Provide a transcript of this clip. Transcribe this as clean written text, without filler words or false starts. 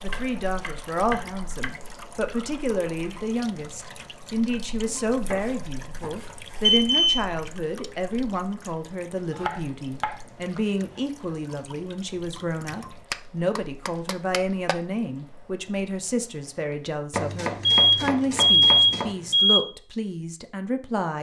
The 3 daughters were all handsome, but particularly the youngest. Indeed, she was so very beautiful that in her childhood every one called her the Little Beauty, and being equally lovely when she was grown up, nobody called her by any other name, which made her sisters very jealous of her. Kindly speech, the beast looked pleased, and replied,